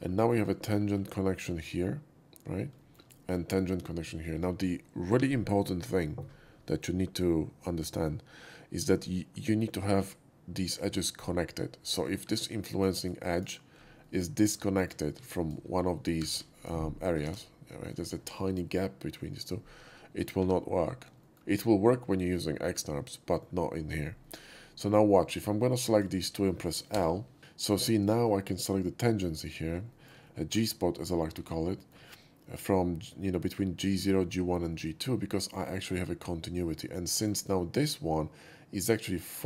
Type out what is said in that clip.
And now we have a tangent connection here, right? And tangent connection here. Now, the really important thing that you need to understand is that you need to have these edges connected. So if this influencing edge is disconnected from one of these areas, right? There's a tiny gap between these two, it will not work. It will work when you're using XNARPs, but not in here. So now watch, if I'm going to select these two and press L, so see now I can select the tangency here, a G-spot as I like to call it, from, you know, between G0, G1 and G2, because I actually have a continuity. And since now this one is actually